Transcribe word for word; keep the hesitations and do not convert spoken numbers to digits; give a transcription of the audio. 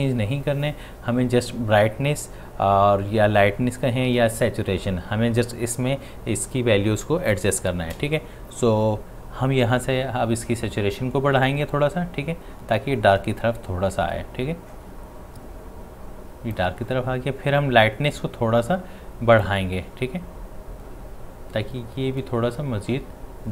नहीं करने, हमें जस्ट ब्राइटनेस और या लाइटनेस कहें या सैचुरेशन, हमें जस्ट इसमें इसकी वैल्यूज़ को एडजस्ट करना है, ठीक है। सो so, हम यहाँ से अब इसकी सैचुरेशन को बढ़ाएंगे थोड़ा सा, ठीक है, ताकि डार्क की तरफ थोड़ा सा आए, ठीक है। ये डार्क की तरफ आ गया। फिर हम लाइटनेस को थोड़ा सा बढ़ाएंगे, ठीक है, ताकि ये भी थोड़ा सा मज़ीद